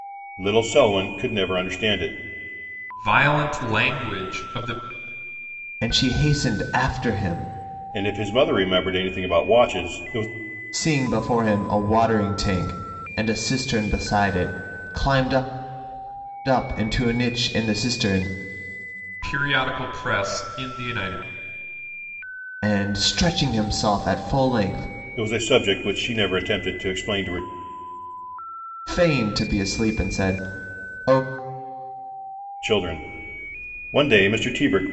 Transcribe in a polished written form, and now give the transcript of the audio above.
Little Selwyn could never understand it. Violent language of the... And she hastened after him. And if his mother remembered anything about watches, it was... Seeing before him a watering tank and a cistern beside it, climbed up into a niche in the cistern. Periodical press in the United... And stretching himself at full length. It was a subject which she never attempted to explain to her. Feigned to be asleep and said, "Oh, children." One day, Mr. Teabrook